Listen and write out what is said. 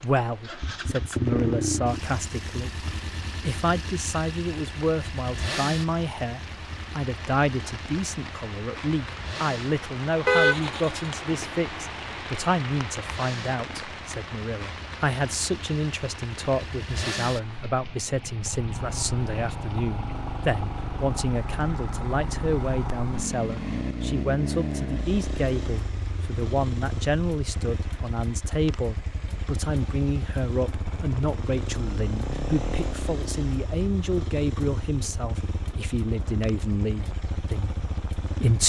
"Well," said Cinderella sarcastically, "if I'd decided it was worthwhile to dye my hair, I'd have dyed it a decent colour at least." "I little know how you got into this fix, but I mean to find out," said Marilla. "I had such an interesting talk with Mrs. Allen about besetting sins last Sunday afternoon. Then, wanting a candle to light her way down the cellar, she went up to the east gable for the one that generally stood on Anne's table. But I'm bringing her up, and not Rachel Lynde, who'd pick faults in the angel Gabriel himself if he lived in Avonlea. In